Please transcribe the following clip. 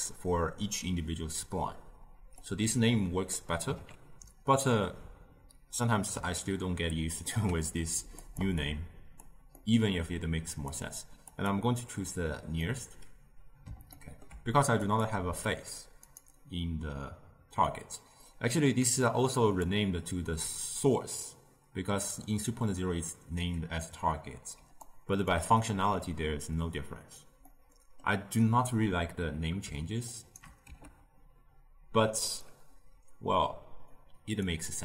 for each individual spline. So this name works better, but sometimes I still don't get used to with this new name, even if it makes more sense. And I'm going to choose the nearest, okay, because I do not have a face in the target. Actually, this is also renamed to the source, because in 3.0 it's named as target, but by functionality there is no difference. I do not really like the name changes, but well, it makes sense.